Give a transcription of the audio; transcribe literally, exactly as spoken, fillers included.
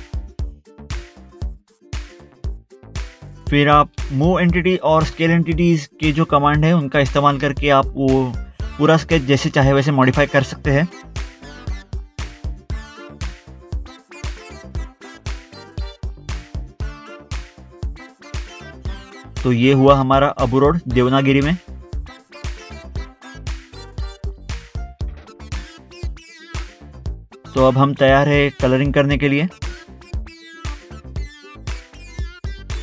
फिर आप move entity और स्केल एंटिटीज़ के जो कमांड है उनका इस्तेमाल करके आप वो पूरा स्केच जैसे चाहे वैसे मॉडिफाई कर सकते हैं। तो ये हुआ हमारा अबू रोड देवनागिरी में। तो अब हम तैयार है कलरिंग करने के लिए।